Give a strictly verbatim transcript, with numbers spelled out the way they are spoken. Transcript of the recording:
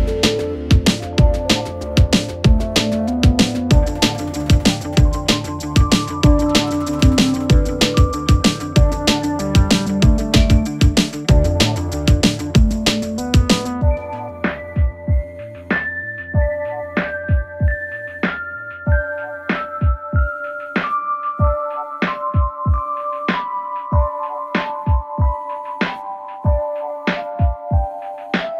(no speech)